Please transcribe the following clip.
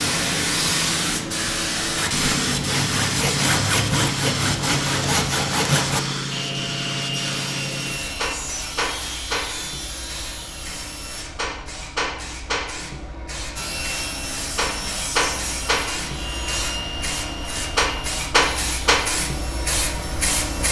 (no speech)